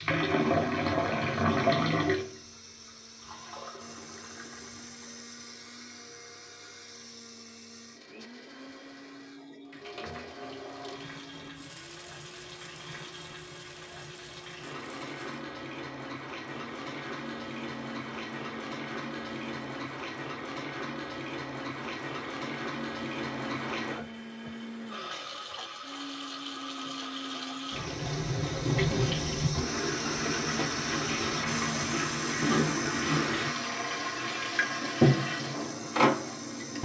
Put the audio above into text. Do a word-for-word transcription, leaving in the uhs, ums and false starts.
(no speech)